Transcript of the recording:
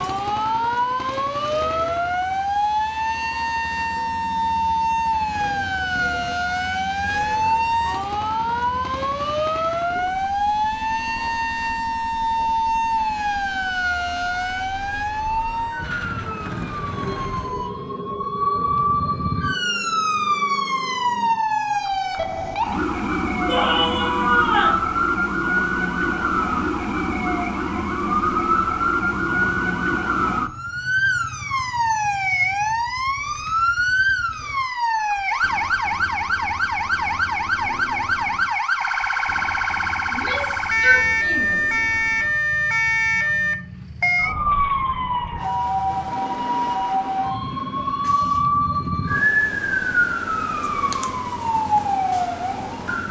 (no speech)